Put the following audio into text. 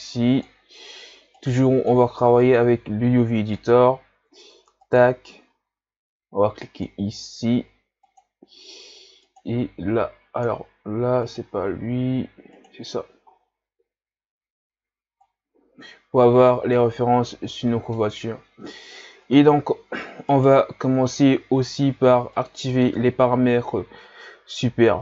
Ici, toujours, on va travailler avec le UV Editor. Tac. On va cliquer ici. Et là, alors là, c'est pas lui, c'est ça. Pour avoir les références sur nos voitures. Et donc, on va commencer aussi par activer les paramètres super.